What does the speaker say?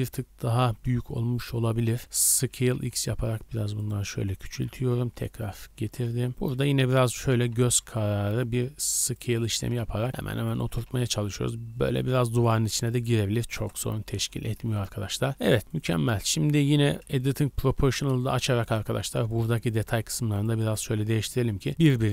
bir tık daha büyük olmuş olabilir. Scale X yaparak biraz bunları şöyle küçültüyorum. Tekrar getirdim. Burada yine biraz şöyle göz kararı bir scale işlemi yaparak hemen hemen oturtmaya çalışıyoruz. Böyle biraz duvarın içine de girebilir. Çok sorun teşkil etmiyor arkadaşlar. Evet, mükemmel. Şimdi yine Editing Proportional'da açarak arkadaşlar buradaki detay kısımlarında biraz şöyle değiştirelim ki birbirine